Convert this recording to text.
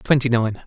29.